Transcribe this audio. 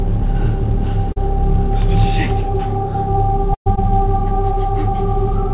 (no speech)